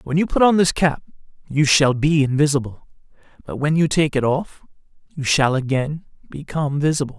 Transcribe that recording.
When you put on this cap, you shall be invisible, but when you take it off, you shall again become visible.